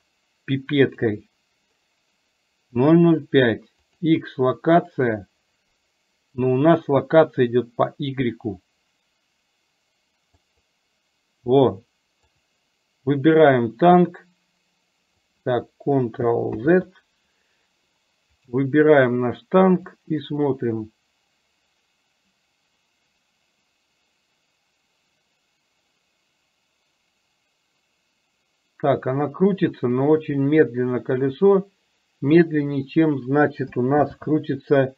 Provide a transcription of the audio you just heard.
пипеткой 0,05. X локация, но у нас локация идет по Y. Вот. Выбираем танк. Так, Ctrl-Z. Выбираем наш танк и смотрим. Так, она крутится, но очень медленно колесо. Медленнее, чем значит у нас крутится